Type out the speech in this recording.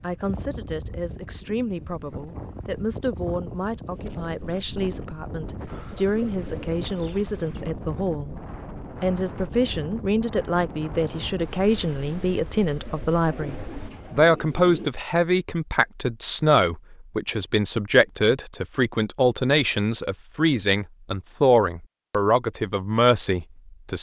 I considered it as extremely probable that Mr. Vaughan might occupy Rashleigh's apartment during his occasional residence at the Hall, and his profession rendered it likely that he should occasionally be a tenant of the library. They are composed of heavy compacted snow, which has been subjected to frequent alternations of freezing and thawing, prerogative of mercy,